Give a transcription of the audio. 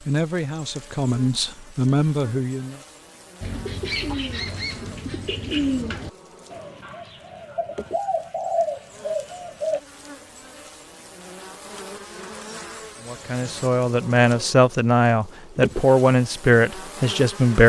In every House of Commons, a member who you know. What kind of soil, that man of self-denial, that poor one in spirit, has just been buried.